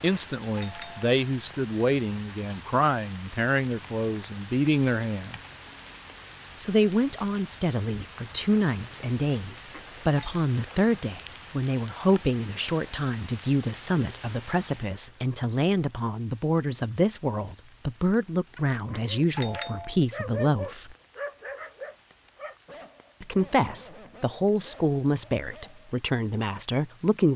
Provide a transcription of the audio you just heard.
Instantly, they who stood waiting began crying and tearing their clothes and beating their hands. So they went on steadily for 2 nights and days. But upon the 3rd day, when they were hoping in a short time to view the summit of the precipice and to land upon the borders of this world, the bird looked round as usual for a piece of the loaf. "Confess, the whole school must bear it," returned the master, looking